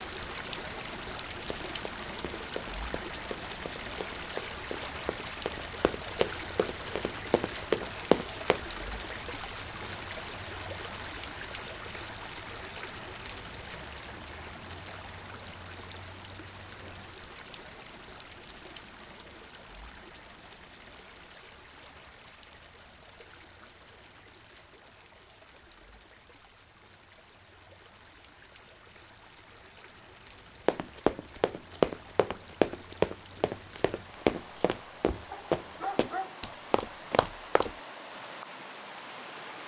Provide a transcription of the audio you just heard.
(no speech)